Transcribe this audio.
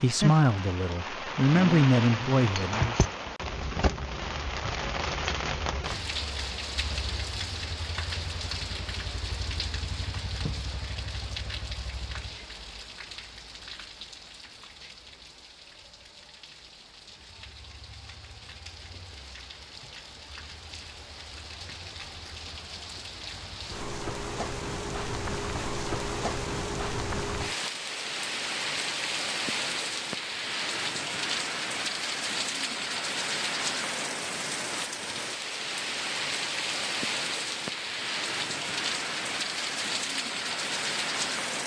He smiled a little, remembering that in boyhood.